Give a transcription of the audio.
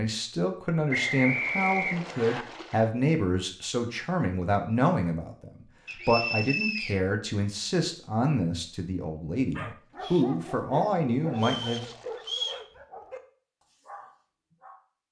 I still couldn't understand how he could have neighbors so charming without knowing about them. But I didn't care to insist on this to the old lady, who, for all I knew, might have